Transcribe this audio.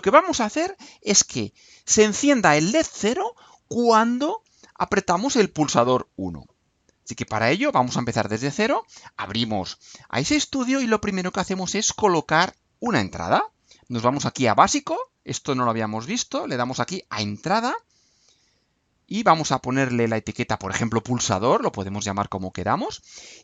Lo que vamos a hacer es que se encienda el LED 0 cuando apretamos el pulsador 1. Así que para ello vamos a empezar desde 0, abrimos iStudio y lo primero que hacemos es colocar una entrada. Nos vamos aquí a Básico, esto no lo habíamos visto, le damos aquí a Entrada y vamos a ponerle la etiqueta, por ejemplo, pulsador, lo podemos llamar como queramos.